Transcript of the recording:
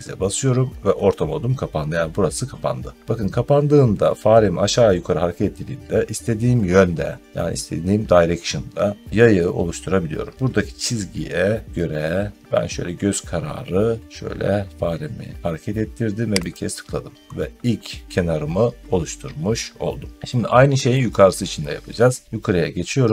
basıyorum ve orta modum kapandı. Yani burası kapandı. Bakın kapandığında faremi aşağı yukarı hareket ettiğinde istediğim yönde, yani istediğim direction'da yayı oluşturabiliyorum. Buradaki çizgiye göre ben şöyle göz kararı şöyle faremi hareket ettirdim ve bir kez tıkladım ve ilk kenarımı oluşturmuş oldum. Şimdi aynı şeyi yukarısı için de yapacağız. Yukarıya geçiyorum.